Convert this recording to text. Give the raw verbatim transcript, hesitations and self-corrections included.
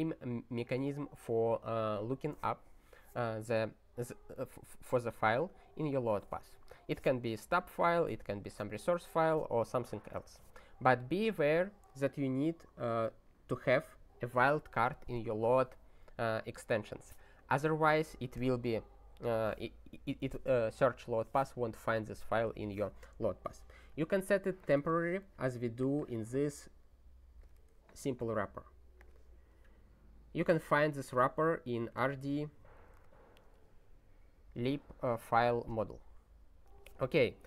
mechanism for uh, looking up uh, the, the uh, for the file in your load path. It can be a stub file, it can be some resource file or something else. But be aware that you need uh, to have a wildcard in your load uh, extensions. Otherwise, it will be uh, it, it, it uh, search load path won't find this file in your load path. You can set it temporary, as we do in this simple wrapper. You can find this wrapper in R D lib uh, file model. Okay,